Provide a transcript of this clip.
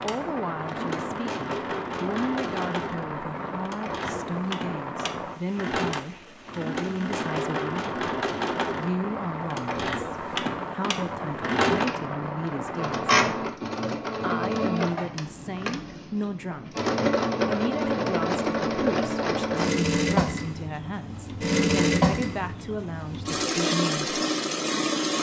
All the while she was speaking, the woman regarded her with a hard, stony gaze, then replied, coldly, indecisively, "You are wrong, miss. How get time calculated on Anita's days? I am neither insane nor drunk." Anita had glanced at the proofs which the lady had thrust into her hands, then staggered back to a lounge that stood near.